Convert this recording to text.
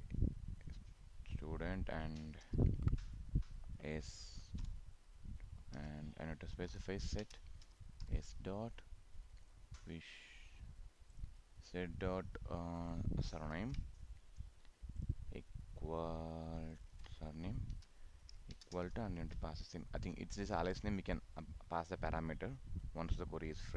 student and s, and I need to specify set s dot set dot surname equal surname equal to, and you need to pass the same. I think it's this alias name. We can pass the parameter once the query is free.